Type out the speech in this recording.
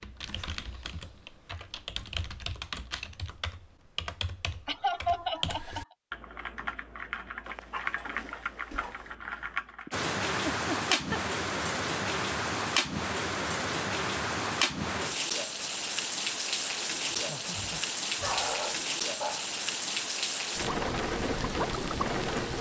(no speech)